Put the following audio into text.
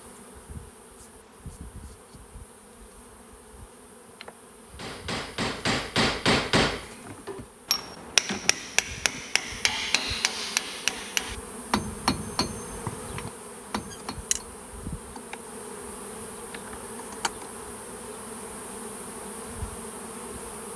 (no speech)